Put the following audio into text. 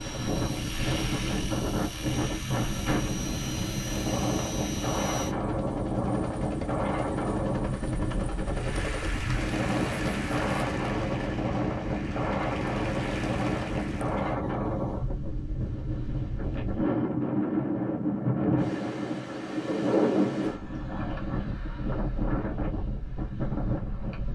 (no speech)